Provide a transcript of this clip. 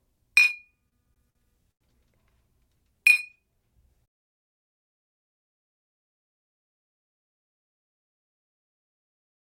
(no speech)